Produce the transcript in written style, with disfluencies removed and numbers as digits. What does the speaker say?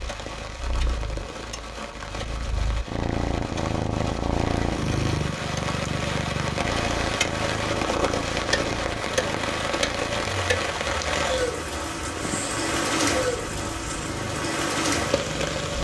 (no speech)